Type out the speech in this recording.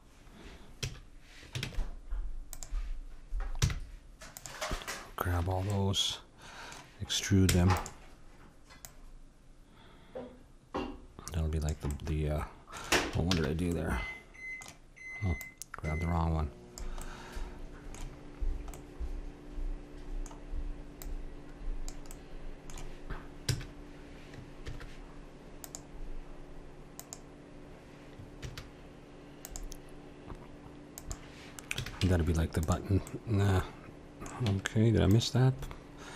Grab all those, extrude them. That'll be like oh, what did I do there? Oh, grabbed the wrong one. That'll be like the button. Nah. Okay, did I miss that?